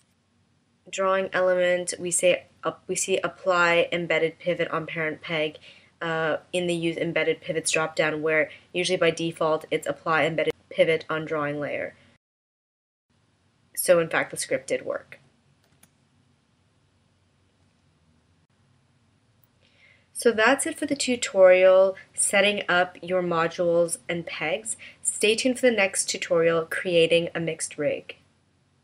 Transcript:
Drawing element, we see apply embedded pivot on parent peg in the use embedded pivots dropdown, where usually by default it's apply embedded pivot on drawing layer. So in fact the script did work. So that's it for the tutorial setting up your modules and pegs. Stay tuned for the next tutorial, creating a mixed rig.